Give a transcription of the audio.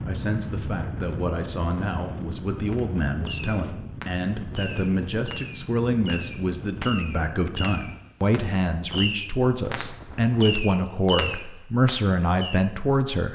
I sensed the fact that what I saw now was what the old man was telling, and that the majestic swirling mist was the turning back of time. White hands reached towards us, and with one accord, Mercer and I bent towards her.